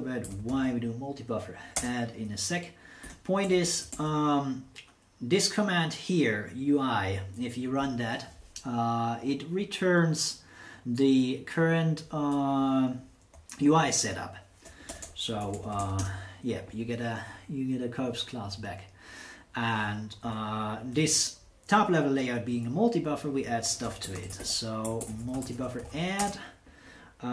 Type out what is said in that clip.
about why we do multi-buffer that in a sec. Point is, this command here, UI, if you run that, it returns the current UI setup. So yeah, you get a corpse class back, and this top level layout being a multi-buffer, we add stuff to it. So multi-buffer add.